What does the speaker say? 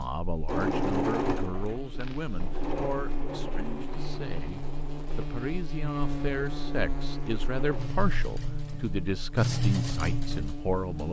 A large number of girls and women, for, strange to say, the Parisian fair sex is rather partial to the disgusting sights in horrible